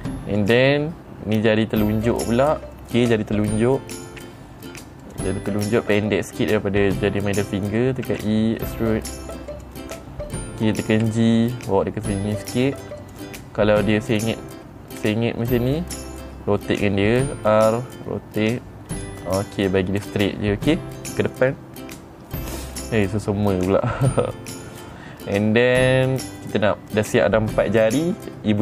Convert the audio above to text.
And then ni jari telunjuk pula. Okay, jari telunjuk. Jari telunjuk pendek sikit daripada jari middle finger. Tekan E, extrude. Okay, tekan G, bawa dia ke sini sikit. Kalau dia sengit macam ni, rotatekan dia. R, rotate. Okay, bagi dia straight je. Okay, ke depan. Sesama pula. And then kita dah siap ada 4 jari. Ibu